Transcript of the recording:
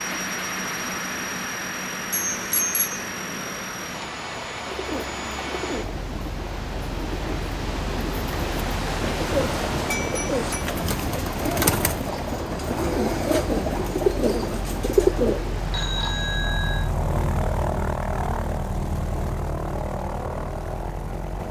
(no speech)